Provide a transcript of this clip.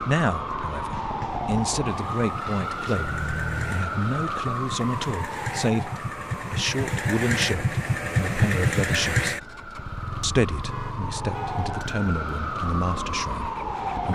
Now, however, instead of the great white cloak, he had no clothes on at all, save a short woolen shirt and a pair of leather shoes. Steadied, we stepped into the terminal room in the master shrine.